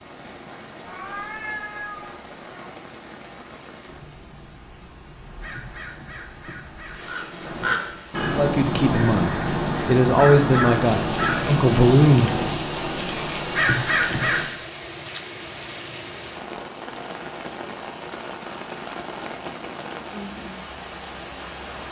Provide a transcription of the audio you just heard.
I'd like you to keep in mind, it has always been my guide, Uncle Balloon.